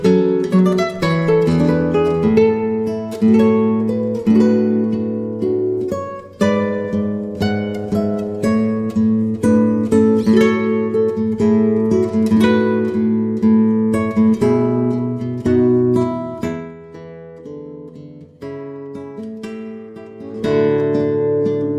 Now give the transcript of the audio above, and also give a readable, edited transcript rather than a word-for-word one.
(no speech)